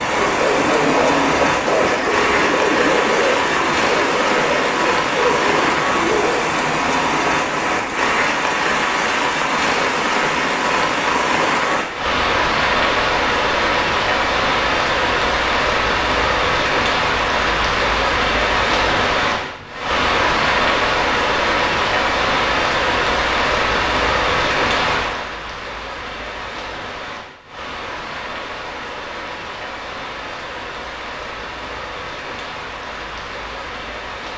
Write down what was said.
(no speech)